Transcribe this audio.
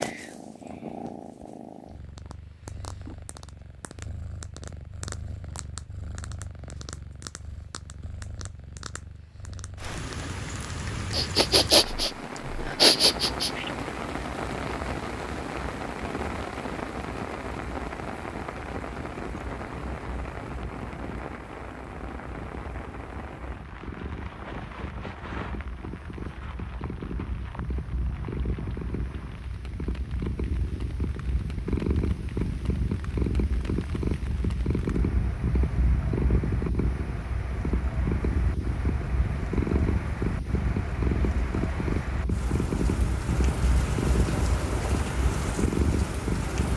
(no speech)